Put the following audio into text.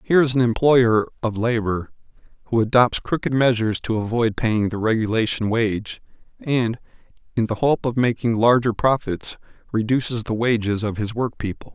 Here is an employer of labor who adopts crooked measures to avoid paying the regulation wage and, in the hope of making larger profits, reduces the wages of his workpeople.